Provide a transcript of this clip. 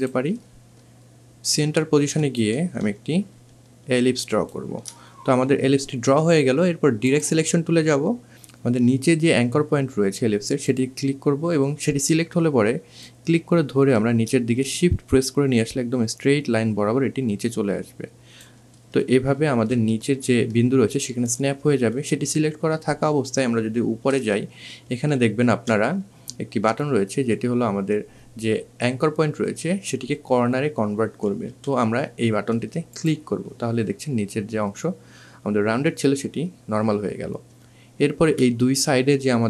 দিতে পারি সেন্টার পজিশনে গিয়ে আমি একটি এলিপস ড্র করব। তো আমাদের এলিপসটি ড্র হয়ে গেল। এরপর ডিরেক্ট সিলেকশন টুলে যাব, আমাদের নিচে যে অ্যাঙ্কর পয়েন্ট রয়েছে এলিপসের সেটি ক্লিক করব এবং সেটি সিলেক্ট হলে পরে ক্লিক করে ধরে আমরা নিচের দিকে শিফট প্রেস করে নিয়ে আসলে একদম স্ট্রেইট লাইন বরাবর এটি নিচে চলে আসবে। তো এভাবে আমাদের নিচের যে বিন্দু রয়েছে সেখানে স্ন্যাপ হয়ে যাবে। সেটি সিলেক্ট করা থাকা অবস্থায় আমরা যদি উপরে যাই, এখানে দেখবেন আপনারা একটি বাটন রয়েছে যেটি হলো আমাদের যে অ্যাঙ্কর পয়েন্ট রয়েছে সেটিকে কর্নারে কনভার্ট করবে। তো আমরা এই বাটনটিতে ক্লিক করব, তাহলে দেখছেন নিচের যে অংশ আমাদের রাউন্ডেড ছিল সেটি নর্মাল হয়ে গেল। এরপরে এই দুই সাইডে যে আমাদের